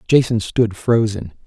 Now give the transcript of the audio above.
Jason stood frozen.